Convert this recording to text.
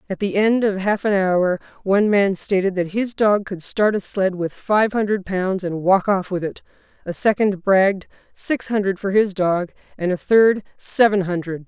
At the end of half an hour, one man stated that his dog could start a sled with 500 pounds and walk off with it. A second bragged 600 for his dog, and a third 700.